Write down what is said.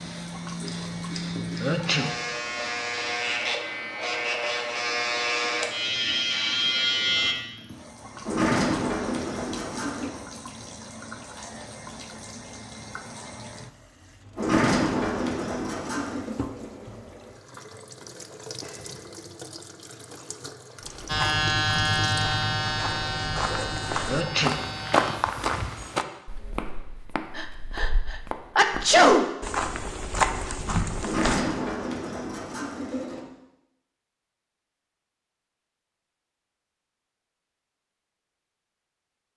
(no speech)